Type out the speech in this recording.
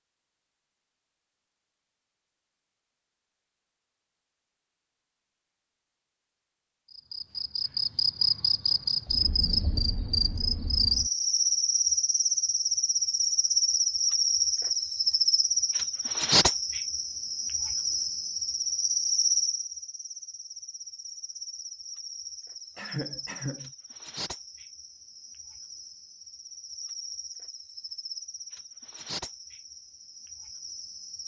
(no speech)